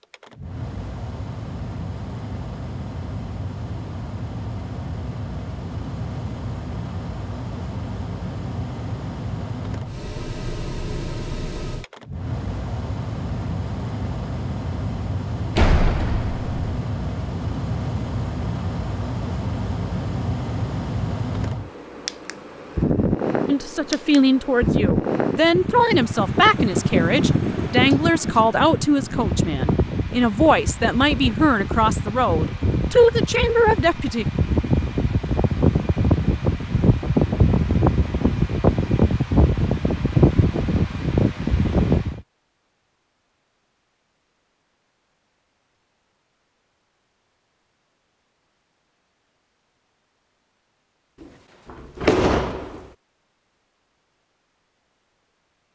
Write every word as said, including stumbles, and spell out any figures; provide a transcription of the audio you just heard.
Such a feeling towards you. Then, throwing himself back in his carriage, Danglars called out to his coachman, in a voice that might be heard across the road, "To the Chamber of Deputies!"